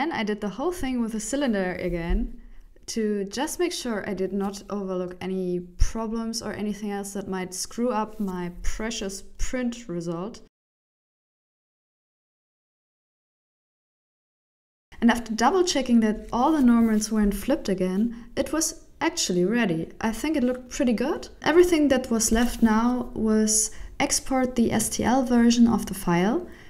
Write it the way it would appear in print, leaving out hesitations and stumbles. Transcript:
And I did the whole thing with the cylinder again to just make sure I did not overlook any problems or anything else that might screw up my precious print result. And after double checking that all the normals weren't flipped again, it was actually ready. I think it looked pretty good. Everything that was left now was export the STL version of the file